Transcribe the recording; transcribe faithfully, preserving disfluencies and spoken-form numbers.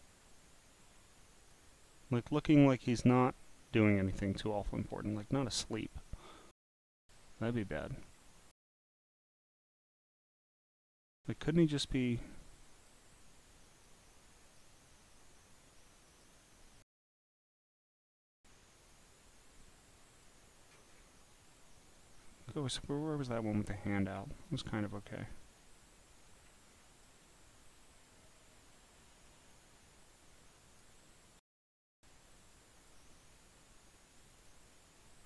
Like, looking like he's not doing anything too awful important, like not asleep. That'd be bad. Like, couldn't he just be... Where was that one with the hand out? It was kind of okay.